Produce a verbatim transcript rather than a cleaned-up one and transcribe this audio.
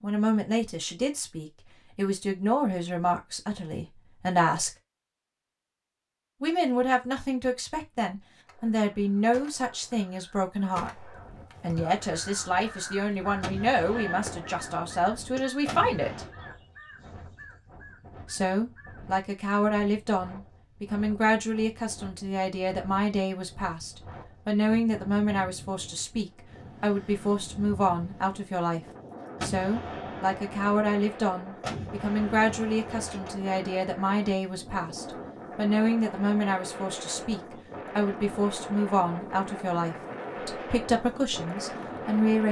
When a moment later she did speak, it was to ignore his remarks utterly, and ask, "Women would have nothing to expect then, and there'd be no such thing as broken heart. And yet, as this life is the only one we know, we must adjust ourselves to it as we find it." So, like a coward, I lived on, becoming gradually accustomed to the idea that my day was past, but knowing that the moment I was forced to speak, I would be forced to move on, out of your life. So, like a coward, I lived on, becoming gradually accustomed to the idea that my day was past, but knowing that the moment I was forced to speak, I would be forced to move on, out of your life. Picked up her cushions and rearranged